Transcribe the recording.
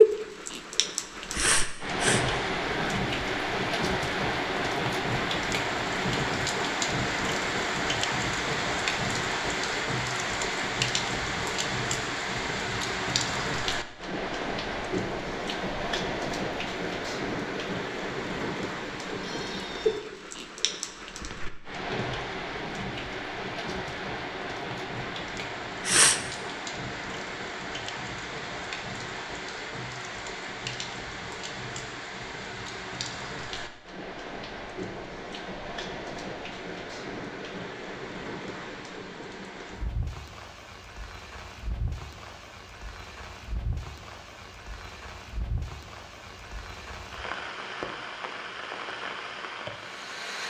(no speech)